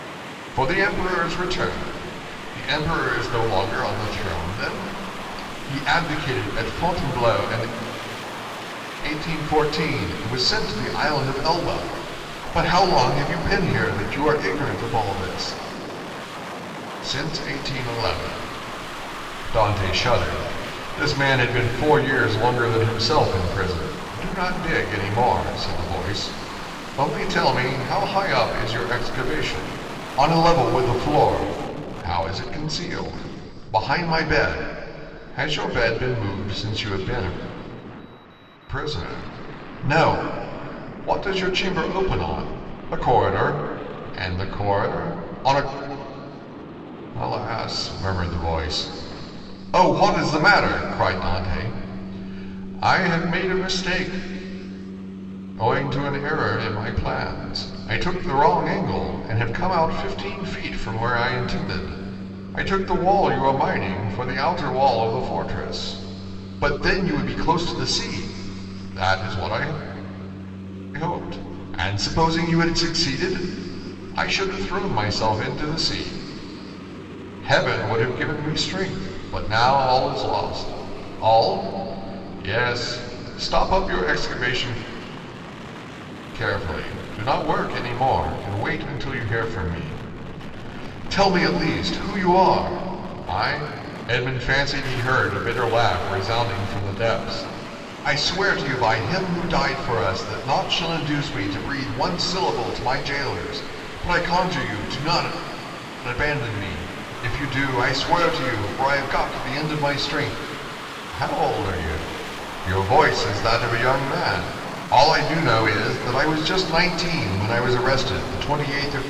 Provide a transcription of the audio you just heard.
For the Emperor's return. The Emperor is no longer on the throne then. He abdicated at Fontainebleau in 1814 and was sent to the island of Elba. But how long have you been here that you are ignorant of all this? Since 1811. Dante shuddered. This man had been 4 years longer than himself in prison. Do not dig any more, said the voice. Only tell me, how high up is your excavation? On a level with the floor. How is it concealed? Behind my bed. Has your bed been moved since you have been a prisoner? No. What does your chamber open on? A corridor. And the corridor? On a... Alas, murmured the voice. Oh, what is the matter? Cried Dante. I have made a mistake. Owing to an error in my plans. I took the wrong angle and have come out 15 feet from where I intended. I took the wall you are mining for the outer wall of the fortress. But then you would be close to the sea. That is what I hoped. And supposing you had succeeded, I should have thrown myself into the sea. Heaven would have given me strength, but now all is lost. All? Yes. Stop up your excavation carefully. Do not work any more, and wait until you hear from me. Tell me at least who you are. Edmund fancied he heard a bitter laugh resounding from the depths. I swear to you by him who died for us that naught shall induce me to breathe one syllable to my jailers, but I conjure you to not abandon me. If you do, I swear to you, for I have got to the end of my strength. How old are you? Your voice is that of a young man. All I do know is that I was just 19 when I was arrested, the 28th of